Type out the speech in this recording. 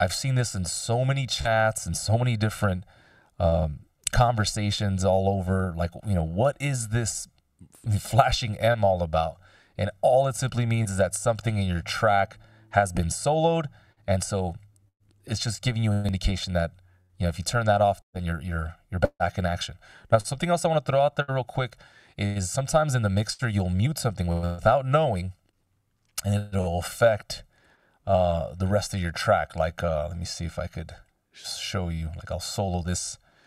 I've seen this in so many chats and so many different conversations all over, like, you know, what is this flashing M all about? And all it simply means is that something in your track has been soloed, and so it's just giving you an indication that, you know, if you turn that off, then you're back in action. Now, something else I want to throw out there real quick is sometimes in the mixer you'll mute something without knowing, and it'll affect the rest of your track. Like let me see if I could show you. Like, I'll solo this